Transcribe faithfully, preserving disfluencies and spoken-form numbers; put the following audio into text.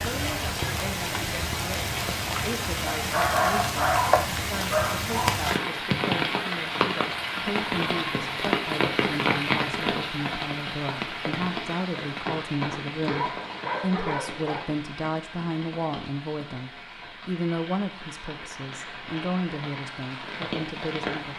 Undoubtedly called him into the room. Impulse would have been to dodge behind the wall and avoid them, even though one of his purposes in going to Haytersbank had been to bid his uncle